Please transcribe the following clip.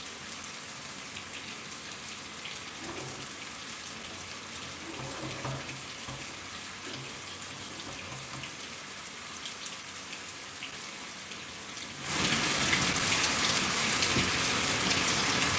(no speech)